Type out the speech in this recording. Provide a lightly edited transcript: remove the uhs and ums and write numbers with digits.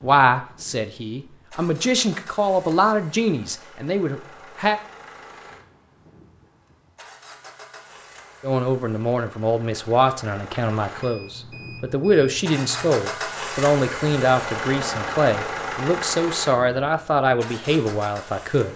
"Why," said he, "a magician could call up a lot of genies, and they would going over in the morning from old Miss Watson on account of my clothes." But the widow, she didn't scold, but only cleaned off the grease and clay, and looked so sorry that I thought I would behave a while if I could.